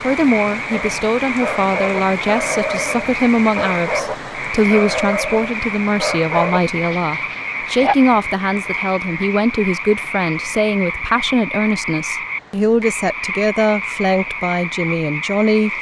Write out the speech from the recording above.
Furthermore, he bestowed on her father largesse such as succoured him among Arabs, till he was transported to the mercy of Almighty Allah. Shaking off the hands that held him, he went to his good friend, saying with passionate earnestness, Hilda sat together, flanked by Jimmy and Johnny.